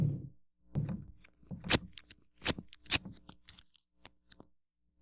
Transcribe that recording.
(no speech)